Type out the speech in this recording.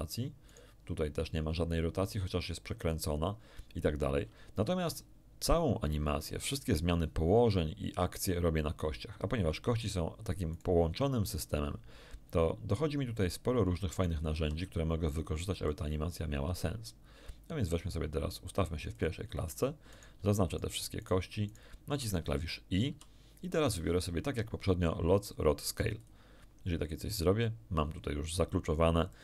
rotacji. Tutaj też nie ma żadnej rotacji, chociaż jest przekręcona i tak dalej. Natomiast całą animację, wszystkie zmiany położeń i akcje robię na kościach. A ponieważ kości są takim połączonym systemem, to dochodzi mi tutaj sporo różnych fajnych narzędzi, które mogę wykorzystać, aby ta animacja miała sens. No więc weźmy sobie teraz, ustawmy się w pierwszej klatce, zaznaczę te wszystkie kości, nacisnę klawisz I i teraz wybiorę sobie tak jak poprzednio Lots, Rot, Scale. Jeżeli takie coś zrobię, mam tutaj już zakluczowane